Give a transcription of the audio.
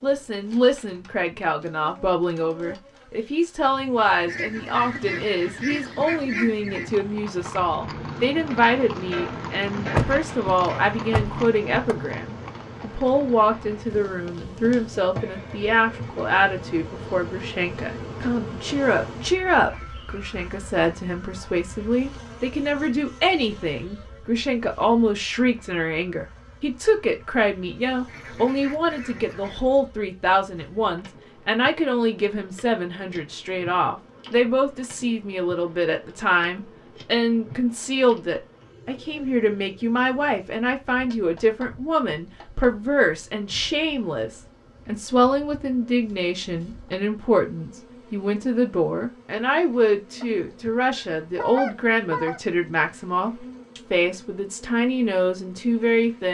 Listen, cried Kalganov, bubbling over. If he's telling lies, and he often is, he's only doing it to amuse us all. They'd invited me, and first of all, I began quoting epigram. The Pole walked into the room and threw himself in a theatrical attitude before Grushenka. Come, cheer up, Grushenka said to him persuasively. They can never do anything! Grushenka almost shrieked in her anger. He took it, cried Mitya, only wanted to get the whole 3,000 at once, and I could only give him 700 straight off. They both deceived me a little bit at the time, and concealed it. I came here to make you my wife, and I find you a different woman, perverse and shameless. And swelling with indignation and importance, he went to the door. And I would, too, to Russia, the old grandmother, tittered Maximov. Face with its tiny nose and two very thin